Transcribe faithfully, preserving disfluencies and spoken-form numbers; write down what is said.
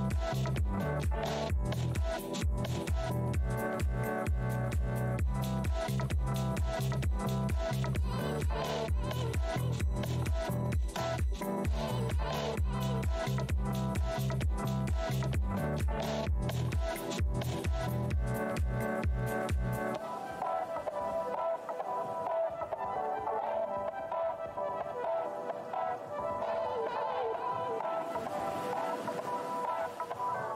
(no speech)